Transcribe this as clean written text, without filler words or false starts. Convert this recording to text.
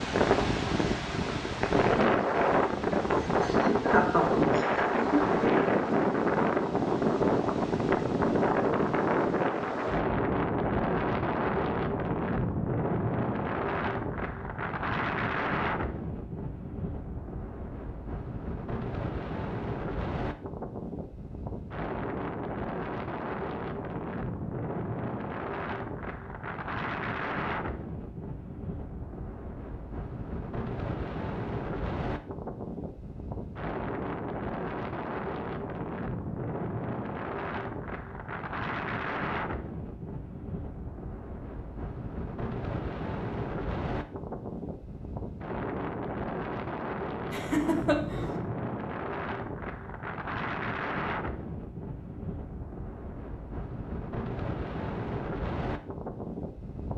(no speech)